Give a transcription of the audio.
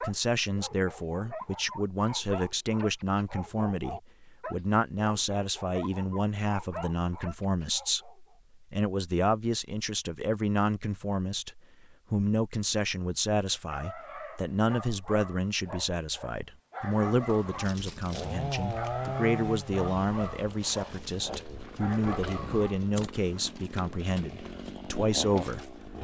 Concessions, therefore, which would once have extinguished nonconformity, would not now satisfy even one half of the nonconformists. And it was the obvious interest of every nonconformist, whom no concession would satisfy, that none of his brethren should be satisfied. The more liberal the terms of comprehension, the greater was the alarm of every separatist who knew that he could in no case be comprehended. Twice over,